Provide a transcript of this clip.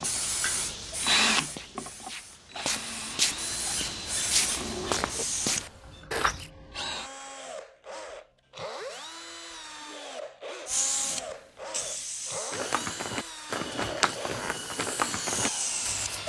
(no speech)